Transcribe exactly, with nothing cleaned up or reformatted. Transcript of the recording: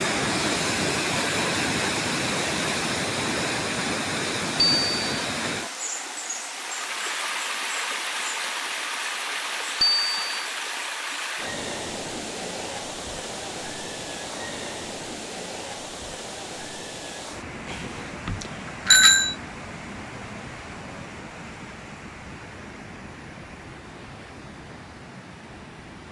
(no speech)